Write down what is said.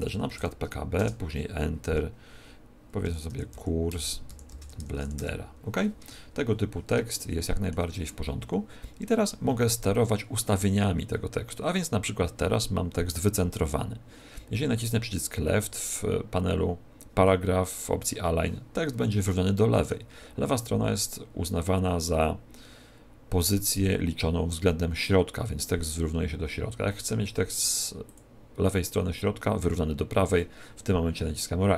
że na przykład PKB, później Enter, powiedzmy sobie kurs Blendera. OK? Tego typu tekst jest jak najbardziej w porządku. I teraz mogę sterować ustawieniami tego tekstu, a więc na przykład teraz mam tekst wycentrowany. Jeżeli nacisnę przycisk Left w panelu Paragraf w opcji Align, tekst będzie wyrównany do lewej. Lewa strona jest uznawana za pozycję liczoną względem środka, więc tekst wyrównuje się do środka. Jak chcę mieć tekst z lewej strony środka wyrównany do prawej, w tym momencie naciskam